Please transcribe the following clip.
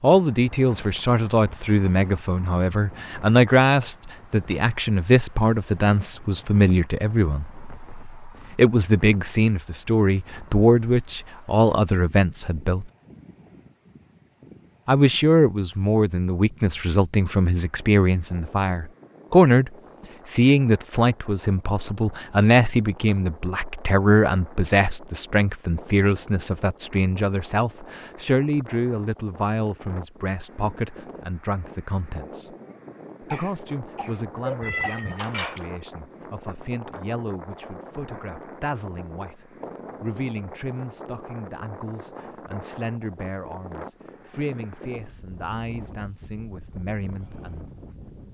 All the details were shouted out through the megaphone, however, and I grasped that the action of this part of the dance was familiar to everyone. It was the big scene of the story, toward which all other events had built. I was sure it was more than the weakness resulting from his experience in the fire. Cornered, seeing that flight was impossible unless he became the Black Terror and possessed the strength and fearlessness of that strange other self, Shirley drew a little vial from his breast pocket and drank the contents. Her costume was a glamorous yama-yama creation of a faint yellow which would photograph dazzling white, revealing trim stockinged ankles and slender bare arms, framing face and eyes dancing with merriment and